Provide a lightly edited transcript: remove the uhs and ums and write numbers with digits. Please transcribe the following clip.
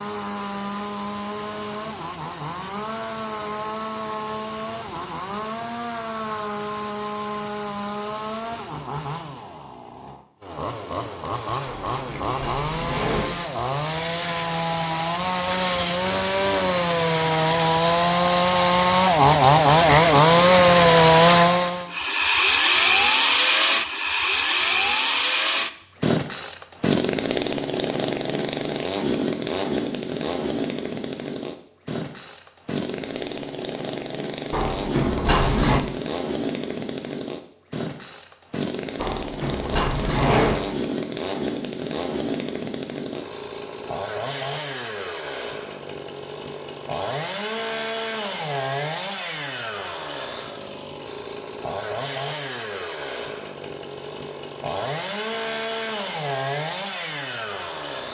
(no speech)